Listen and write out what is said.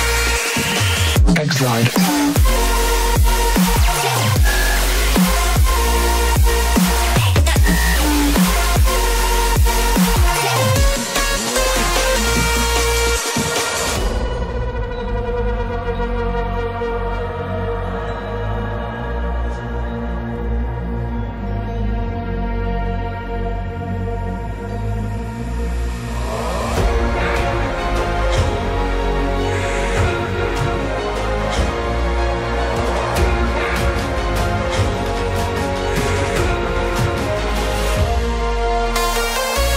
X-Ride.